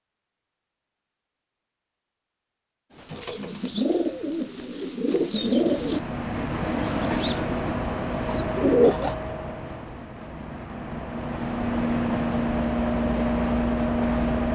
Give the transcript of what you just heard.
(no speech)